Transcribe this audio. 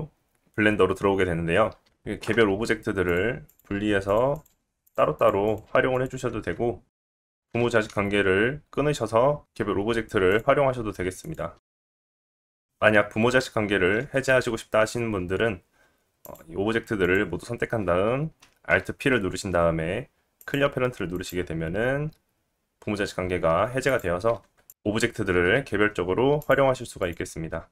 블렌더로 들어오게 되는데요. 개별 오브젝트들을 분리해서 따로따로 활용을 해주셔도 되고, 부모자식 관계를 끊으셔서 개별 오브젝트를 활용하셔도 되겠습니다. 만약 부모자식 관계를 해제하시고 싶다 하시는 분들은 이 오브젝트들을 모두 선택한 다음 Alt P를 누르신 다음에 클리어 패런트를 누르시게 되면은 부모자식 관계가 해제가 되어서 오브젝트들을 개별적으로 활용하실 수가 있겠습니다.